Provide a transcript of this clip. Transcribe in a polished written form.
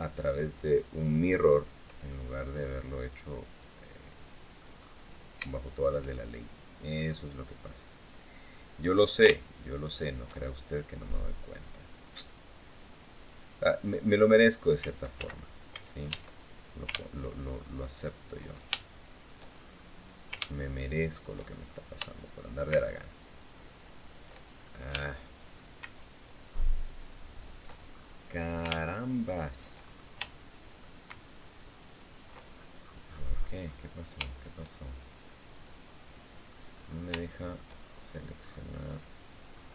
a través de un mirror en lugar de haberlo hecho bajo todas las de la ley. Eso es lo que pasa. Yo lo sé, no crea usted que no me doy cuenta. Me lo merezco de cierta forma, ¿sí? Lo acepto yo. Me merezco lo que me está pasando por andar de haragán. Carambas. ¿Por qué? ¿Qué pasó? ¿Qué pasó? No me deja seleccionar